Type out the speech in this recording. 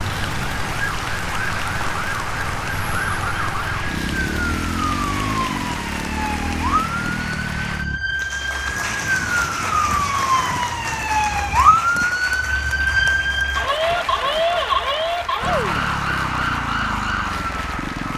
(no speech)